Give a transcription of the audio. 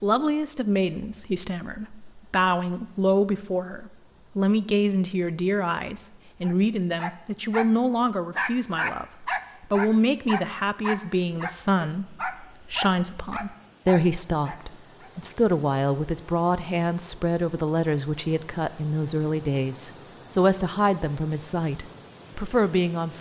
"Loveliest of maidens," he stammered, bowing low before her, "let me gaze into your dear eyes, and read in them that you will no longer refuse my love, but will make me the happiest being the sun shines upon." There he stopped, and stood awhile with his broad hands spread over the letters which he had cut in those early days, so as to hide them from his sight. "I prefer being on